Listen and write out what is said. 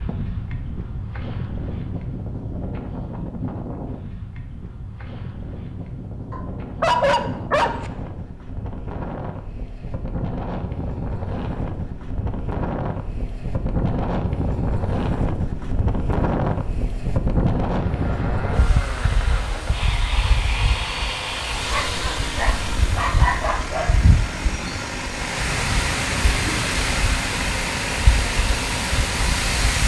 (no speech)